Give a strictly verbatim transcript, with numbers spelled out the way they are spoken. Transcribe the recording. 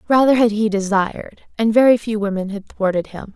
Rather had he desired, and very few women had thwarted him.